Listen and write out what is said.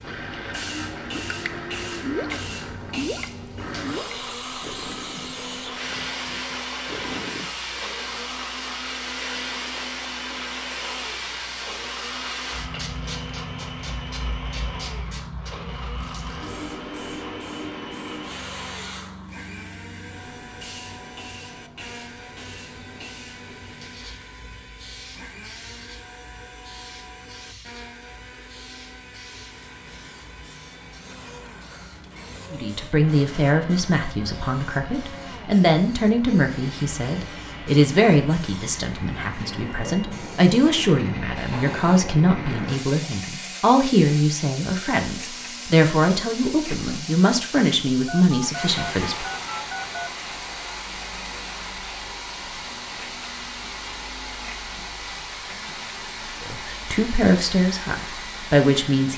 To bring the affair of Miss Matthews upon the carpet, and then, turning to Murphy, he said, "It is very lucky this gentleman happens to be present. I do assure you, madam, your cause cannot be in abler hands. All here, you say, are friends. Therefore I tell you openly, you must furnish me with money sufficient for this purpose." "2 pair of stairs high, by which means